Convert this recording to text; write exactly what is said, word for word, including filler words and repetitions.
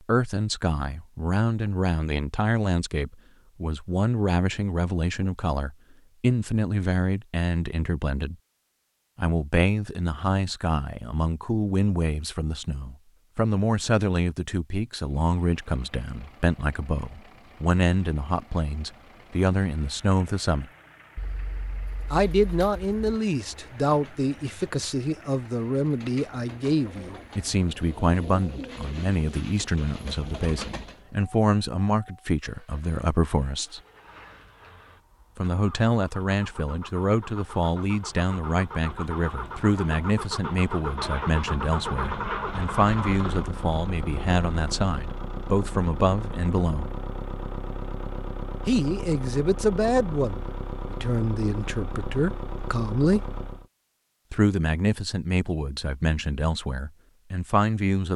Earth and sky, round and round the entire landscape, was one ravishing revelation of color, infinitely varied and interblended. I will bathe in the high sky among cool wind waves from the snow. From the more southerly of the two peaks, a long ridge comes down, bent like a bow, one end in the hot plains, the other in the snow of the summit. I did not in the least doubt the efficacy of the remedy I gave you. It seems to be quite abundant on many of the eastern mountains of the basin, and forms a marked feature of their upper forests. From the hotel at the ranch village, the road to the fall leads down the right bank of the river, through the magnificent maple woods I've mentioned elsewhere, and fine views of the fall may be had on that side, both from above and below. He exhibits a bad one, returned the interpreter calmly. Through the magnificent maple woods I've mentioned elsewhere, and fine views of